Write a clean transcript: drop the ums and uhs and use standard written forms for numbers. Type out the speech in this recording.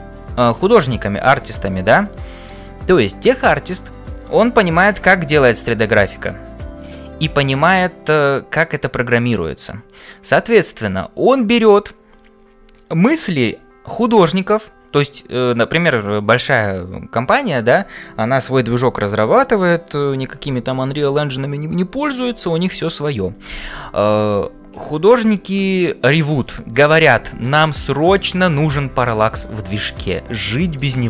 художниками, артистами, да? То есть тех-артист, он понимает, как делается 3D-графика и понимает, как это программируется. Соответственно, он берет мысли художников, то есть, например, большая компания, да, она свой движок разрабатывает, никакими там Unreal Engine не пользуется, у них все свое. Художники ревут, говорят, нам срочно нужен параллакс в движке, жить без него